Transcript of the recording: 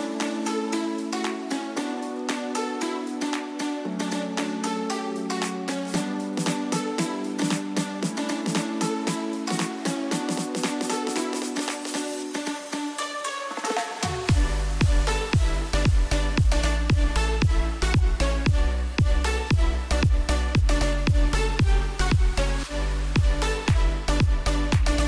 (no speech)